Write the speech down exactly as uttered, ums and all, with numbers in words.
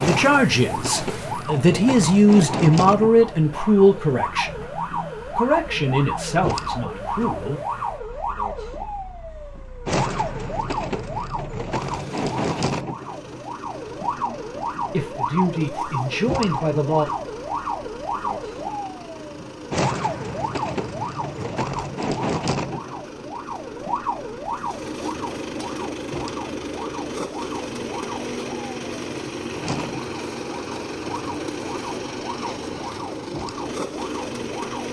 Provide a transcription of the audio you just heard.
The charge is that he has used immoderate and cruel correction. Correction in itself is not cruel. If the duty enjoined by the law...